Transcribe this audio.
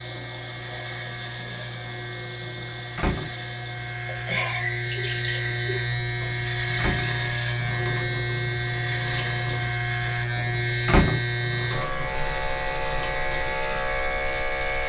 (no speech)